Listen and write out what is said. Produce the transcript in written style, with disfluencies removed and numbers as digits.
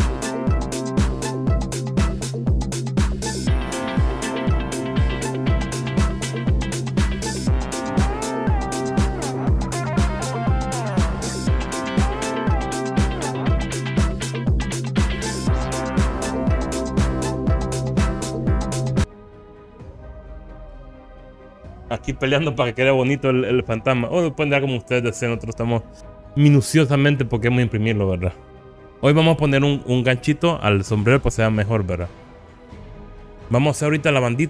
Aquí peleando para que quede bonito el fantasma. O lo pueden dar como ustedes deseen. Nosotros estamos minuciosamente porque queremos imprimirlo, ¿verdad? Hoy vamos a poner un ganchito al sombrero para que sea mejor, ¿verdad? Vamos a hacer ahorita la bandita.